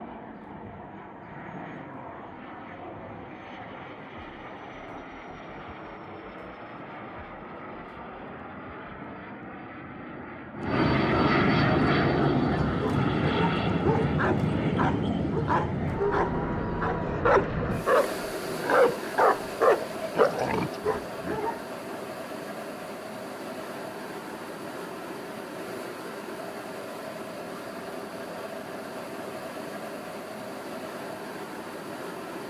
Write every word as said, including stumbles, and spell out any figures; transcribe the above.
(no speech)